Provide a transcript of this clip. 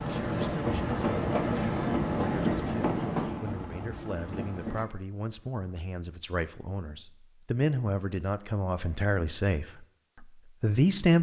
When the remainder fled, leaving the property once more in the hands of its rightful owners. The men, however, did not come off entirely safe. These stamps